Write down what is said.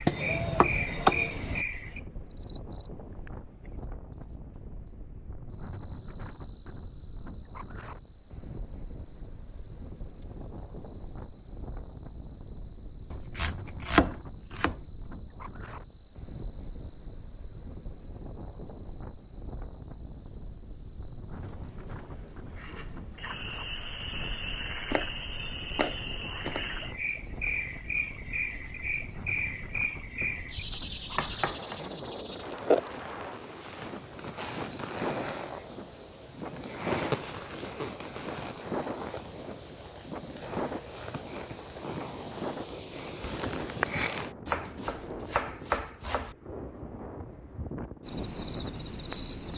(no speech)